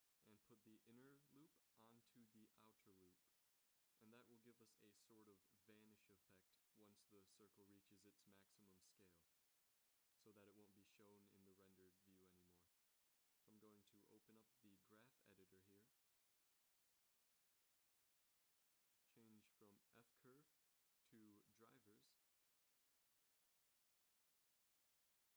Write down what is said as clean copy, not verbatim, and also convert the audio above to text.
and put the inner loop onto the outer loop. And that will give us a sort of vanish effect once the circle reaches its maximum scale, so that it won't be shown in the rendered view anymore. So I'm going to open up the graph editor here, change from F-curve to drivers,